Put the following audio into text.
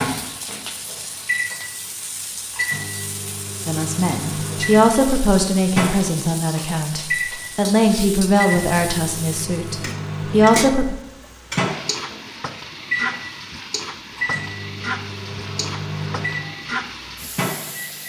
The months met. She also proposed to make him presents on that account. At length he prevailed with Aretas in his suit. He also